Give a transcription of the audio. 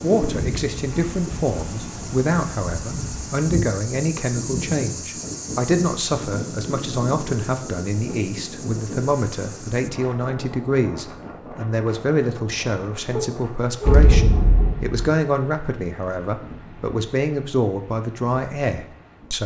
Water exists in different forms without, however, undergoing any chemical change. I did not suffer as much as I often have done in the East with the thermometer at 80 or 90 degrees, and there was very little show of sensible perspiration. It was going on rapidly, however, but was being absorbed by the dry air,